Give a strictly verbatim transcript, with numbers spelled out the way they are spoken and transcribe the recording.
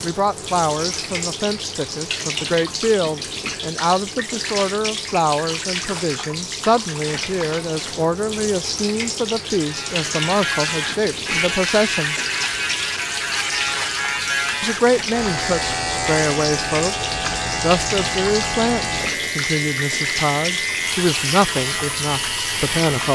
we brought flowers from the fence thickets of the great field, and out of the disorder of flowers and provisions suddenly appeared as orderly a scene for the feast as the marshal had shaped for the procession. There's a great many such stray-away folk, just as there is plants, continued Missus Todd, who was nothing if not botanical.